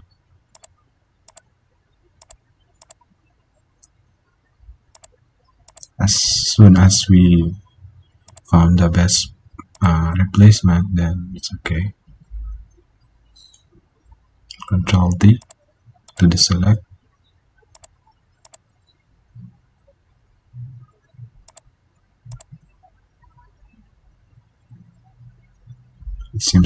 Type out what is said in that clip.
As soon as we found the best replacement, then it's okay. Control D to deselect. It seems